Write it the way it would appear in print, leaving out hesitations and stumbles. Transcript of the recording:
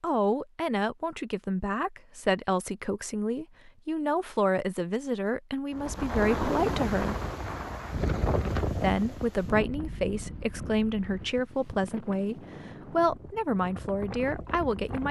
"Oh, Enna, won't you give them back?" said Elsie coaxingly. "You know Flora is a visitor, and we must be very polite to her." Then, with a brightening face, exclaimed in her cheerful, pleasant way, "Well, never mind, Flora dear, I will get you my